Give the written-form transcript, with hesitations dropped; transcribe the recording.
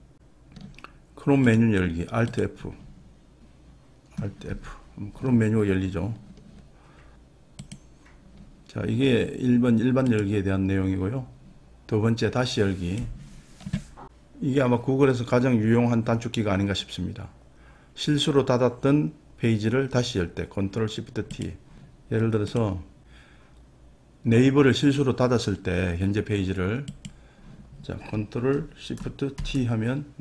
크롬 메뉴 열기 Alt F 크롬 메뉴가 열리죠. 자, 이게 1번 일반 열기에 대한 내용이고요. 두 번째 다시 열기, 이게 아마 구글에서 가장 유용한 단축키가 아닌가 싶습니다. 실수로 닫았던 페이지를 다시 열 때 Ctrl Shift T, 예를 들어서 네이버를 실수로 닫았을 때 현재 페이지를, 자 Ctrl Shift T 하면